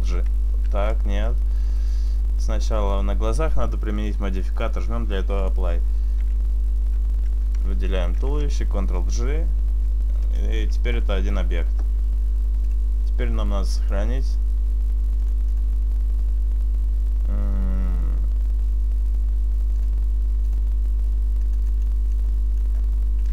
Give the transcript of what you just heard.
же. Так, нет. Сначала на глазах надо применить модификатор. Жмем для этого Apply. Выделяем туловище, Ctrl-G. И теперь это один объект. Теперь нам надо сохранить.